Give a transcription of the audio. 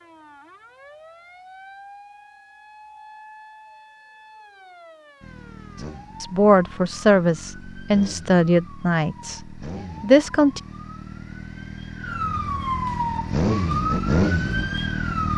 Board for service and study at night. This continues